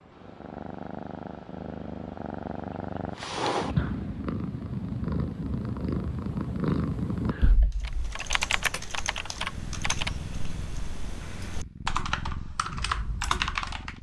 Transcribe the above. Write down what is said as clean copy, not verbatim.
(no speech)